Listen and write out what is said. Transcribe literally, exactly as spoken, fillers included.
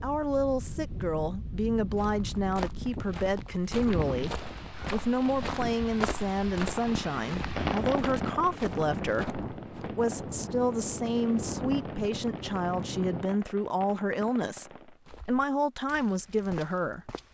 our little sick girl being obliged now to keep her bed continually, with no more playing in the sand and sunshine, although her cough had left her, was still the same sweet, patient child she had been through all her illness, and my whole time was given to her.